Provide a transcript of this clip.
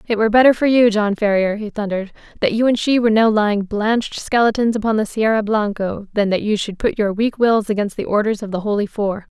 "It were better for you, John Ferrier," he thundered, "that you and she were now lying blanched skeletons upon the Sierra Blanco, than that you should put your weak wills against the orders of the Holy Four."